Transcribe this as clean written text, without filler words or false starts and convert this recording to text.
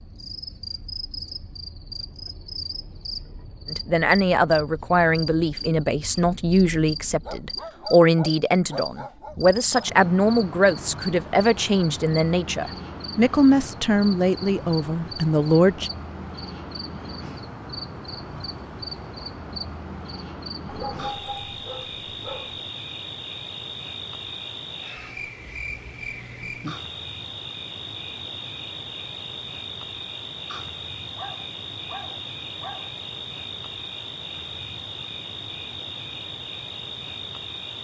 than any other requiring belief in a base not usually accepted, or indeed entered on, whether such abnormal growths could have ever changed in their nature. Michaelmas term lately over, and the Lord...